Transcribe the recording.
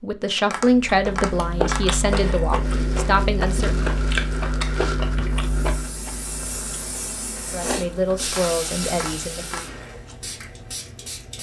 With the shuffling tread of the blind, he ascended the walk, stopping uncertainly. Russ made little swirls and eddies in the